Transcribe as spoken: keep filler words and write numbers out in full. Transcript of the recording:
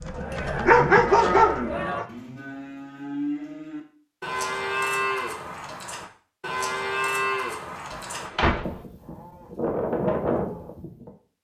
(no speech)